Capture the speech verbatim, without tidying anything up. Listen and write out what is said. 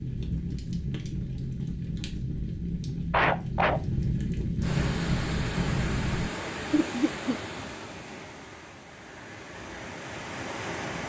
(no speech)